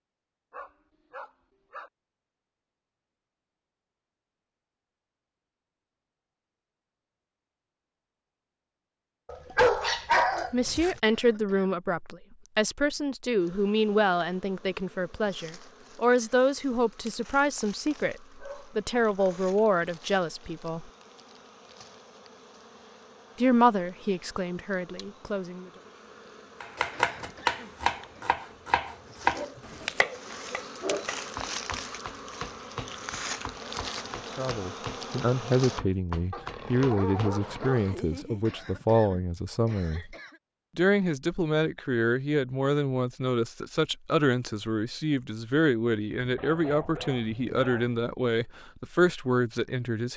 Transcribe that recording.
Monsieur entered the room abruptly, as persons do who mean well and think they confer pleasure, or as those who hope to surprise some secret, the terrible reward of jealous people. "Dear mother," he exclaimed hurriedly, closing the door. And unhesitatingly, he related his experiences, of which the following is a summary. During his diplomatic career, he had more than once noticed that such utterances were received as very witty, and at every opportunity he uttered in that way the first words that entered his